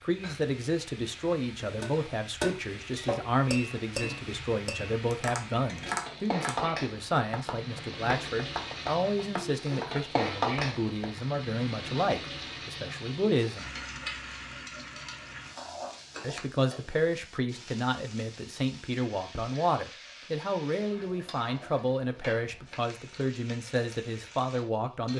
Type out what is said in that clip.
Creeds that exist to destroy each other both have scriptures, just as armies that exist to destroy each other both have guns. Students of popular science, like Mr. Blatchford, are always insisting that Christianity and Buddhism are very much alike, especially Buddhism. Because the parish priest cannot admit that St. Peter walked on water. Yet how rarely do we find trouble in a parish because the clergyman says that his father walked on the